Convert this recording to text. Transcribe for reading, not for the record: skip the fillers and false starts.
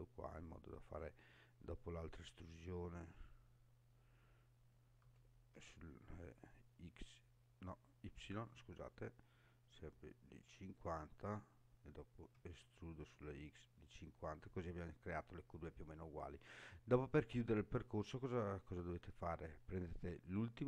qua in modo da fare dopo l'altra estrusione sul y, scusate, sempre di 50 e dopo estrudo sulla x di 50, così abbiamo creato le curve più o meno uguali. Dopo, per chiudere il percorso, cosa dovete fare? Prendete l'ultimo